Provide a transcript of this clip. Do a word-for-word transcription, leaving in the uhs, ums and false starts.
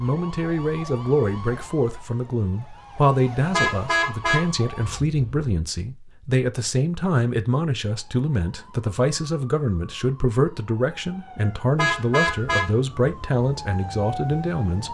Momentary rays of glory break forth from the gloom. While they dazzle us with a transient and fleeting brilliancy, they at the same time admonish us to lament that the vices of government should pervert the direction and tarnish the luster of those bright talents and exalted endowments